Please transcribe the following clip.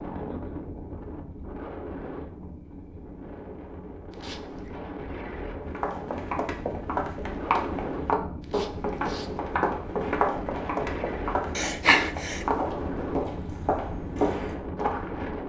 (no speech)